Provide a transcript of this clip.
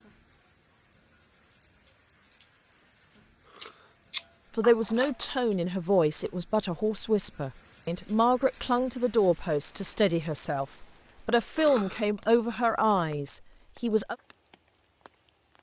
For there was no tone in her voice, it was but a hoarse whisper. Margaret clung to the doorpost to steady herself, but a film came over her eyes. He was